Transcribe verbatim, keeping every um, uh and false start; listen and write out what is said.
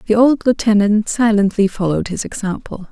The old lieutenant silently followed his example.